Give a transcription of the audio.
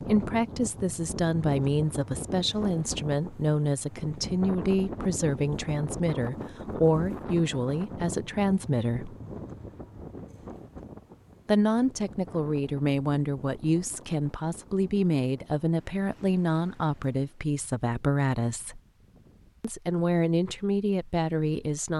In practice, this is done by means of a special instrument known as a continuity-preserving transmitter, or usually as a transmitter. The non-technical reader may wonder what use can possibly be made of an apparently non-operative piece of apparatus, and where an intermediate battery is not